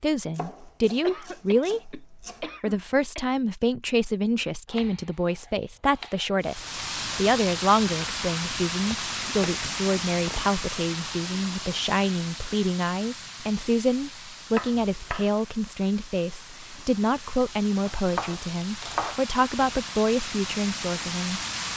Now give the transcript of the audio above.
Susan, did you? Really? For the first time, a faint trace of interest came into the boy's face. That's the shortest. The other is longer, explained Susan, still the extraordinary, palpitating Susan with the shining, pleading eyes. And Susan, looking at his pale, constrained face, did not quote any more poetry to him, or talk about the glorious future in store for him.